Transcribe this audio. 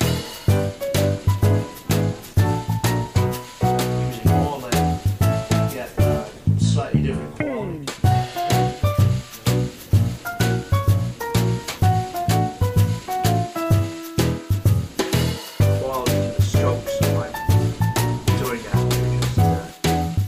(no speech)